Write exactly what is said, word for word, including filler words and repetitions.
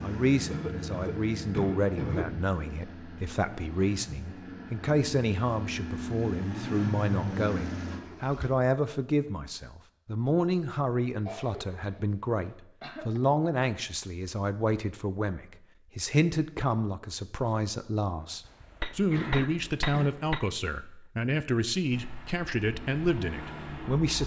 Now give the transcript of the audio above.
I reason as I reasoned already without knowing it, if that be reasoning, in case any harm should befall him through my not going. How could I ever forgive myself? The morning hurry and flutter had been great, for long and anxiously as I had waited for Wemmick, his hint had come like a surprise at last. Soon they reached the town of Alcocer, and after a siege captured it and lived in it. When we